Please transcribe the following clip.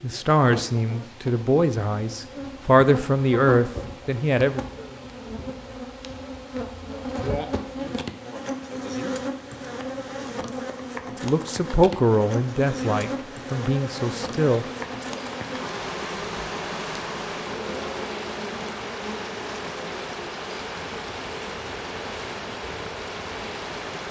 The stars seemed, to the boy's eyes, farther from the earth than he had ever. Looked sepulchral and deathlike from being so still.